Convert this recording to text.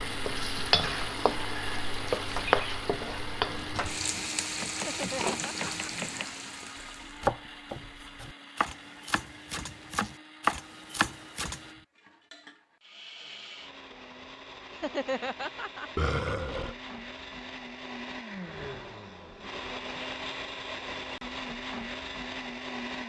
(no speech)